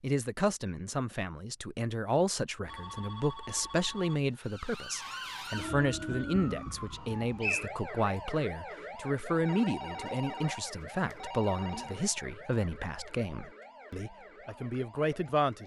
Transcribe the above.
It is the custom in some families to enter all such records in a book especially made for the purpose, and furnished with an index which enables the Kokwai player to refer immediately to any interesting fact belonging to the history of any past game. I can be of great advantage